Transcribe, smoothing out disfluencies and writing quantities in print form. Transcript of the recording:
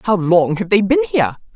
How long have they been here?